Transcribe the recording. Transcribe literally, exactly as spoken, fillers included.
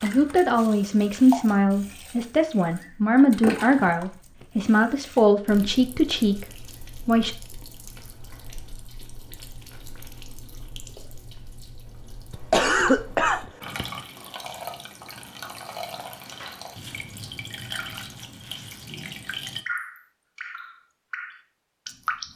A hoop that always makes me smile is this one, Marmaduke Argyle. His mouth is full from cheek to cheek. Why sh-